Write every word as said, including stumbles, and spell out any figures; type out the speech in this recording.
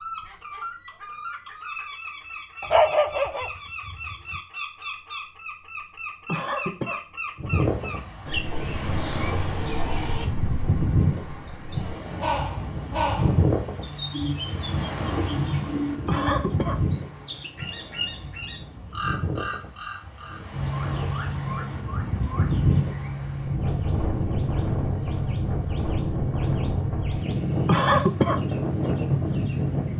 (no speech)